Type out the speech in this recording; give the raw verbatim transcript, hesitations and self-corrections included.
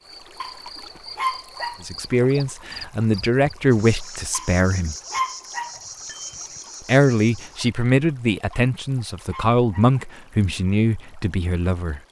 his experience, and the director wished to spare him. Early, she permitted the attentions of the cowled monk, whom she knew to be her lover.